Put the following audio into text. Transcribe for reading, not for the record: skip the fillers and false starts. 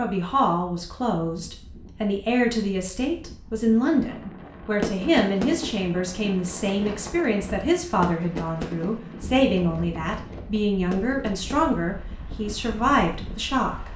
Harrowby Hall was closed, and the heir to the estate was in London, where to him and his chambers came the same experience that his father had gone through, saving only that, being younger and stronger, he survived the shock.